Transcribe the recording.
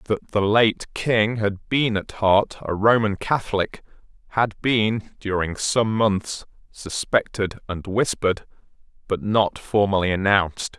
that the late king had been at heart a Roman Catholic, had been, during some months, suspected and whispered, but not formally announced.